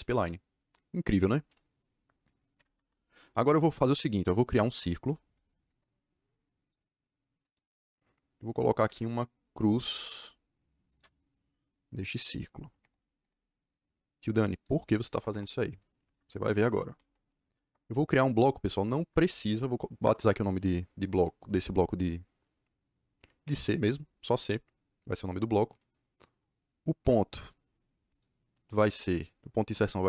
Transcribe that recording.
Spline. Incrível, né? Agora eu vou fazer o seguinte, eu vou criar um círculo. Eu vou colocar aqui uma cruz neste círculo. Tio Dani, por que você está fazendo isso aí? Você vai ver agora. Eu vou criar um bloco, pessoal, não precisa, vou batizar aqui o nome de bloco, desse bloco de C mesmo, só C, vai ser o nome do bloco. O ponto vai ser, o ponto de inserção